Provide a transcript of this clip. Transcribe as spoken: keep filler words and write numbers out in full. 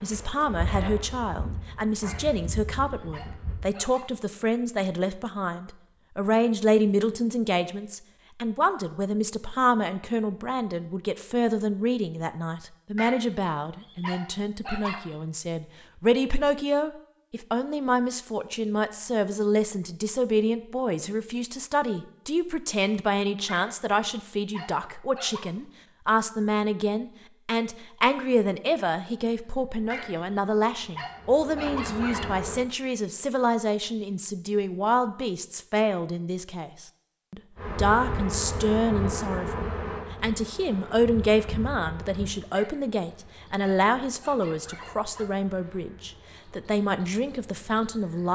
Missus Palmer had her child, and Missus Jennings her carpet work. They talked of the friends they had left behind, arranged Lady Middleton's engagements, and wondered whether Mister Palmer and Colonel Brandon would get further than reading that night. The manager bowed and then turned to Pinocchio and said, "Ready, Pinocchio? If only my misfortune might serve as a lesson to disobedient boys who refuse to study! Do you pretend by any chance that I should feed you duck or chicken?" asked the man again, and, angrier than ever, he gave poor Pinocchio another lashing. All the means used by centuries of civilization in subduing wild beasts failed in this case. Dark and stern and sorrowful, and to him Odin gave command that he should open the gate and allow his followers to cross the rainbow bridge, that they might drink of the fountain of life